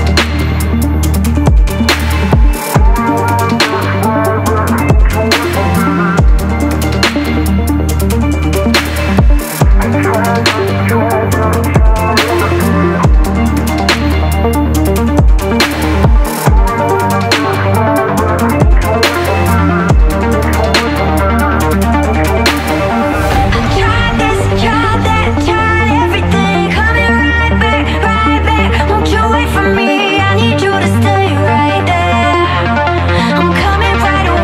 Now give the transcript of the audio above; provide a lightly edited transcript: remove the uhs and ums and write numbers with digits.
(no speech)